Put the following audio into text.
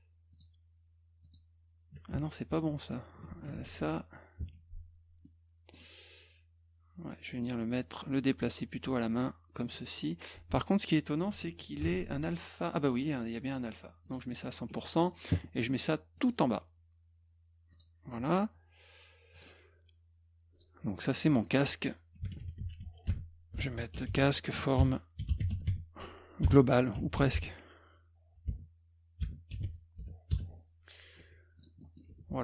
Ah non, c'est pas bon ça. Ça... Ouais, je vais venir le déplacer plutôt à la main, comme ceci. Par contre, ce qui est étonnant, c'est qu'il est un alpha. Ah bah oui, il y a bien un alpha. Donc je mets ça à 100%, et je mets ça tout en bas. Voilà. Donc ça, c'est mon casque. Je vais mettre casque, forme globale, ou presque.